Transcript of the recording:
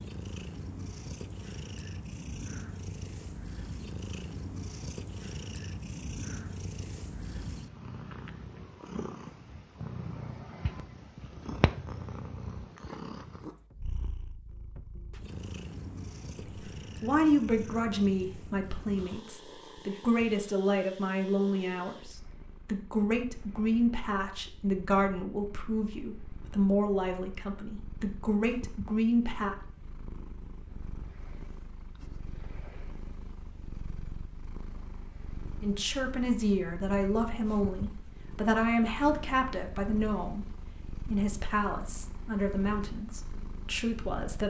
Why do you begrudge me my playmates, the greatest delight of my lonely hours? The great green patch in the garden will prove you with a more lively company. The great green patch. And chirp in his ear that I love him only, but that I am held captive by the gnome in his palace under the mountains. Truth was that